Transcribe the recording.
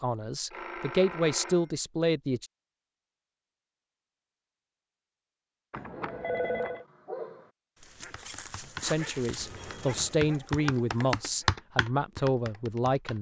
honours, the gateway still displayed the centuries, though stained green with moss and mapped over with lichen.